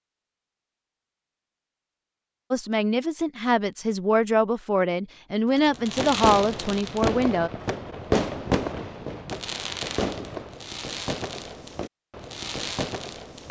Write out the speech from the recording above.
most magnificent habits his wardrobe afforded, and went up into the hall of 24 windows.